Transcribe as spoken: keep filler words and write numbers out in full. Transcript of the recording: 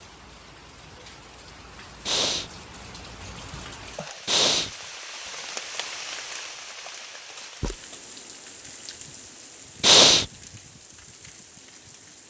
(no speech)